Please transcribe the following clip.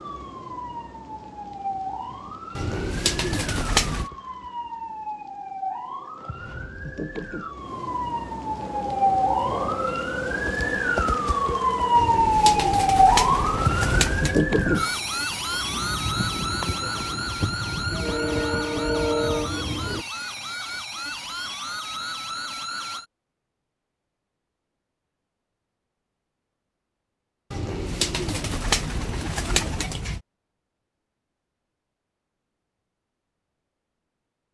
(no speech)